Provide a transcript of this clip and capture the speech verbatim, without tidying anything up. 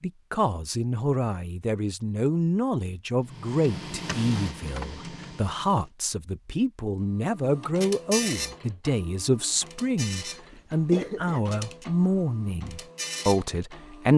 Because in Horai there is no knowledge of great evil, the hearts of the people never grow old. The day is of spring, and the hour morning. Altered.